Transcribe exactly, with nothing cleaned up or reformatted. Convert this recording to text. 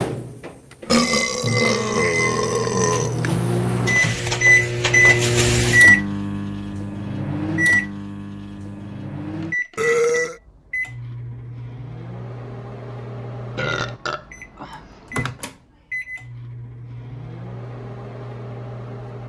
(no speech)